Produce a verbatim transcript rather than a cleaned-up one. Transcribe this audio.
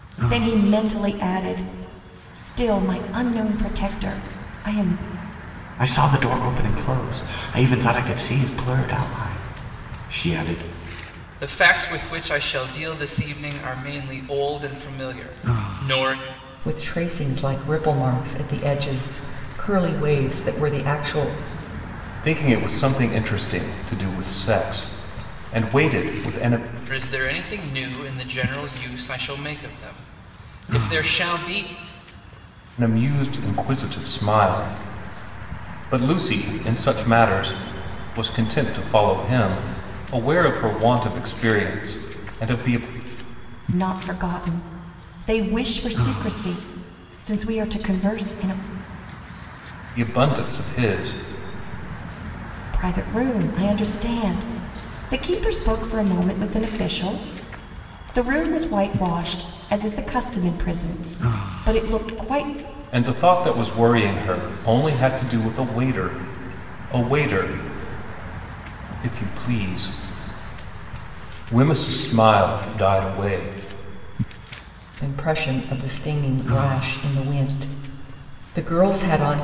Then he mentally added, "Still, my unknown protector, I am..." I saw the door open and close. I even thought I could see his blurred outline. She added, "The facts with which I shall deal this evening are mainly old and familiar. Nor..." With tracings like ripple marks at the edges, curly waves that were the actual... Thinking it was something interesting to do with sex, and waited with an... Is there anything new in the general use I shall make of them? If there shall be... An amused, inquisitive smile. But Lucy, in such matters, was content to follow him, aware of her want of experience, and of the... Not forgotten. They wish for secrecy, since we are to converse in a... The abundance of his. Private room, I understand. The keeper spoke for a moment with an official. The room was whitewashed, as is the custom in prisons, but it looked quite... And the thought that was worrying her only had to do with a waiter. A waiter, if you please. Wemyss's smile died away. Impression of the stinging rash in the wind. The girls had on